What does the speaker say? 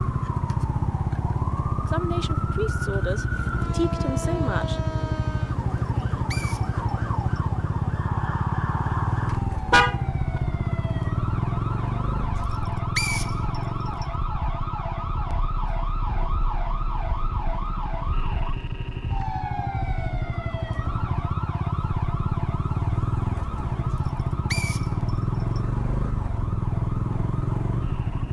Examination for priest's orders fatigued him so much.